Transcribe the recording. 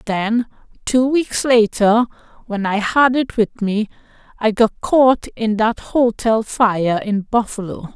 Then, 2 weeks later, when I had it with me, I got caught in that hotel fire in Buffalo.